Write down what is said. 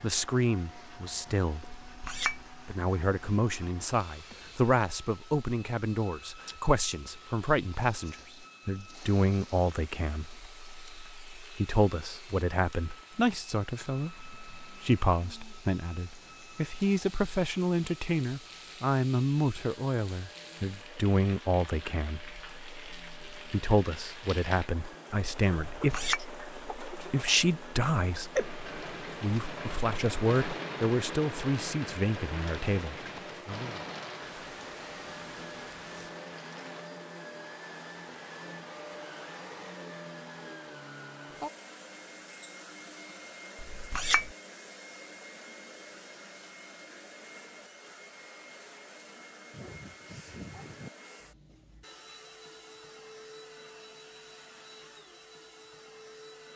The scream was stilled, but now we heard a commotion inside, the rasp of opening cabin doors, questions from frightened passengers. "They're doing all they can." He told us what had happened. "Nice sort of fellow." She paused, then added, "If he's a professional entertainer, I'm a motor oiler." "They're doing all they can." He told us what had happened. I stammered, If she dies, will you flash us word?" There were still 3 seats vacant on our table.